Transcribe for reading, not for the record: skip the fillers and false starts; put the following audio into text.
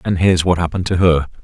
And here's what happened to her.